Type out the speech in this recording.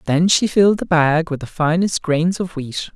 Then she filled the bag with the finest grains of wheat.